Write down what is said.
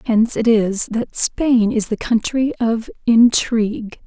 Hence it is that Spain is the country of intrigue.